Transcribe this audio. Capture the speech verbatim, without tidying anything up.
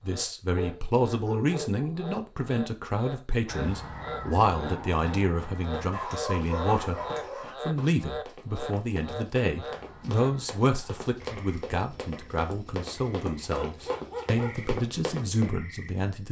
This very plausible reasoning did not prevent a crowd of patrons, wild at the idea of having drunk the saline water, from leaving before the end of the day. Those worst afflicted with gout and gravel consoled themselves, saying that the prodigious exuberance of the antediluvian